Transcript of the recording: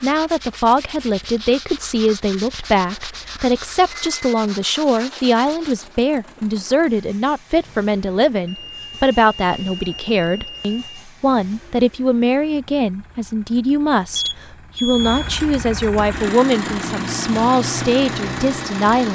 Now that the fog had lifted, they could see as they looked back that except just along the shore, the island was bare and deserted and not fit for men to live in. But about that nobody cared. 1. That if you will marry again, as indeed you must, you will not choose as your wife a woman from some small state or distant island.